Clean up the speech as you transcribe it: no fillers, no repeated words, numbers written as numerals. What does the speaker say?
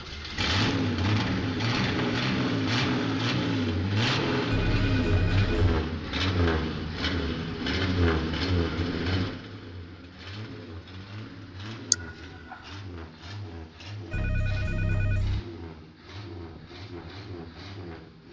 (no speech)